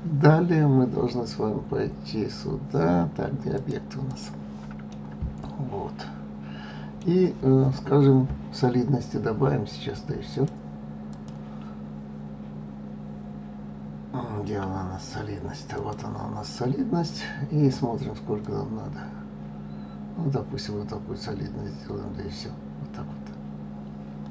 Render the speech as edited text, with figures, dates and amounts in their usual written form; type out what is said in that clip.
Далее мы должны с вами пойти сюда, так, где объект у нас. Вот. И, скажем, солидности добавим сейчас, да и все. Где она у нас солидность? Вот она у нас солидность. И смотрим, сколько нам надо. Ну, допустим, вот такую солидность сделаем, да и все. Вот так вот.